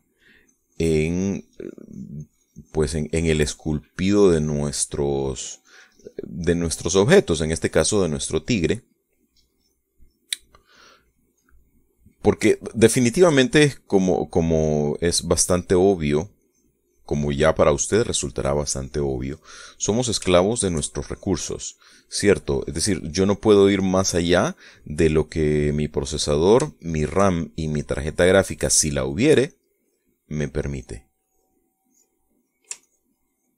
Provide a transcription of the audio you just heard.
en el esculpido de nuestros objetos, en este caso de nuestro tigre. Porque definitivamente, como es bastante obvio, como ya para usted resultará bastante obvio, somos esclavos de nuestros recursos, ¿cierto? Es decir, yo no puedo ir más allá de lo que mi procesador, mi RAM y mi tarjeta gráfica, si la hubiere, me permite.